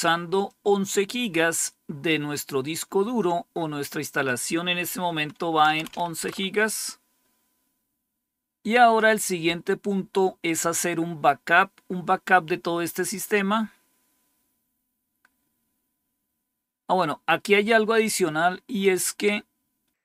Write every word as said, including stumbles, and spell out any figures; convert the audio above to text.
usando once gigas de nuestro disco duro, o nuestra instalación en este momento va en once gigas. Y ahora el siguiente punto es hacer un backup, un backup de todo este sistema. Ah, bueno, aquí hay algo adicional y es que